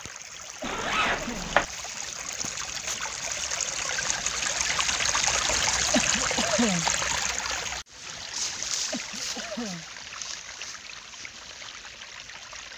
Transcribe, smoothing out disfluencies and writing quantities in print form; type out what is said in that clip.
(no speech)